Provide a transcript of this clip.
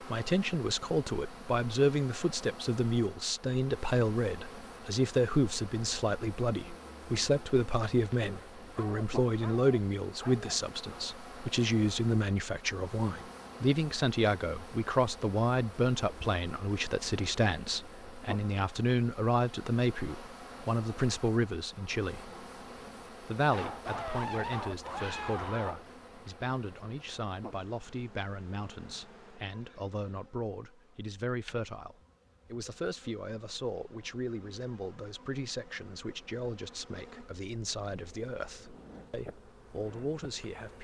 My attention was called to it by observing the footsteps of the mules stained a pale red, as if their hoofs had been slightly bloody. We slept with a party of men who were employed in loading mules with this substance, which is used in the manufacture of wine. Leaving Santiago, we crossed the wide, burnt-up plain on which that city stands, and in the afternoon arrived at the Maipú, one of the principal rivers in Chile. The valley, at the point where it enters the first Cordillera, is bounded on each side by lofty, barren mountains, and, although not broad, it is very fertile. It was the first view I ever saw which really resembled those pretty sections which geologists make of the inside of the Earth. All the waters here have